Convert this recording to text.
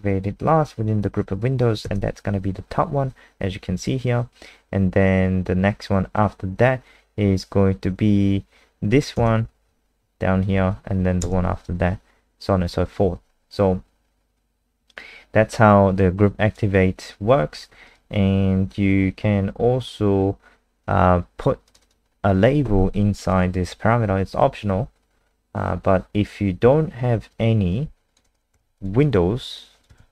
created last within the group of windows, and that's going to be the top one, as you can see here. And then the next one after that is going to be this one down here, and then the one after that, so on and so forth. So that's how the group activate works. And you can also put a label inside this parameter. It's optional, but if you don't have any windows